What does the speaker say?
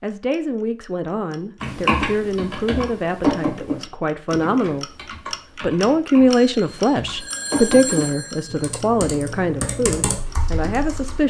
As days and weeks went on, there appeared an improvement of appetite that was quite phenomenal, but no accumulation of flesh, particular as to the quality or kind of food, and I have a suspicion